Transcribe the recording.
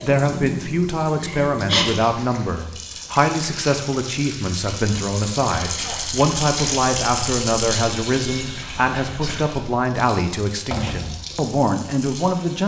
There have been futile experiments without number. Highly successful achievements have been thrown aside. One type of life after another has arisen and has pushed up a blind alley to extinction. Born and one of the